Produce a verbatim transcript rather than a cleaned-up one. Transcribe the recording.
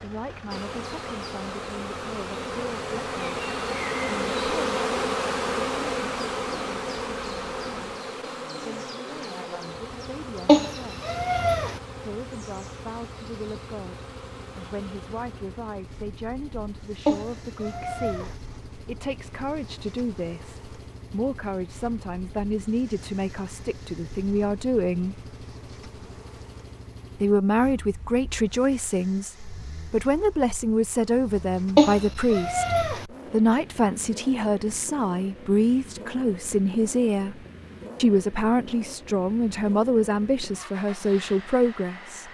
The right man of the second son became the king of the fourth leopard. With the baby on his chest, Herodotus bowed to the will of God, and when his wife revived, they journeyed on to the shore of the Greek sea. It takes courage to do this, more courage sometimes than is needed to make us stick to the thing we are doing. They were married with great rejoicings, but when the blessing was said over them by the priest, the knight fancied he heard a sigh breathed close in his ear. She was apparently strong, and her mother was ambitious for her social progress.